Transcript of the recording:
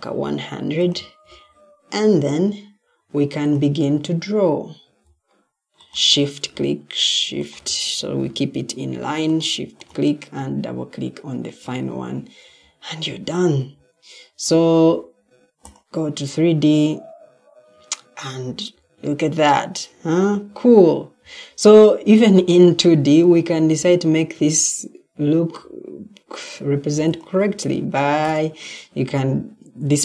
100, and then we can begin to draw. Shift click, shift, so we keep it in line, shift click and double click on the final one, and you're done. So go to 3D and look at that, cool. So even in 2D we can decide to make this look represent correctly by, you can